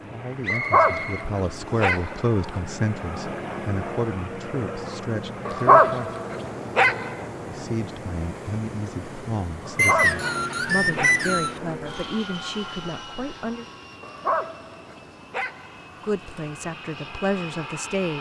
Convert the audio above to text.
All the entrances to the palace square were closed on sentries, and a cordon of troops stretched clear across, besieged by an uneasy throng of citizens. Mother was very clever, but even she could not quite understand. Good place after the pleasures of the stage.